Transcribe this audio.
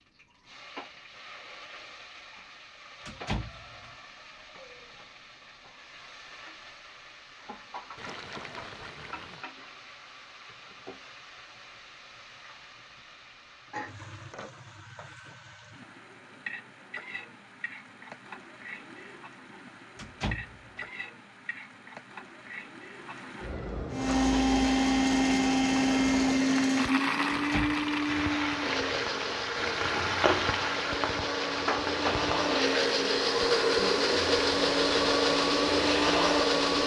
(no speech)